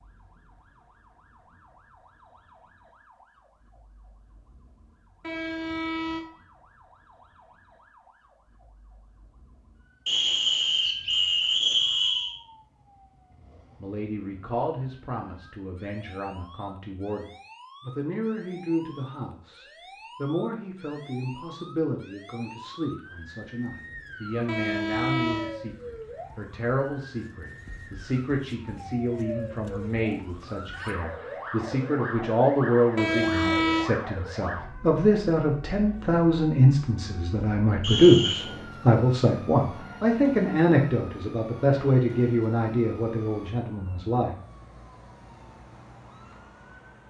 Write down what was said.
Milady recalled his promise to avenge her on the Comte de Warden, but the nearer he drew to the house, the more he felt the impossibility of going to sleep on such a night. The young man now knew her secret, her terrible secret, the secret she concealed even from her maid with such care, the secret of which all the world was ignorant except himself. Of this, out of 10,000 instances that I might produce, I will cite one. I think an anecdote is about the best way to give you an idea of what the old gentleman was like.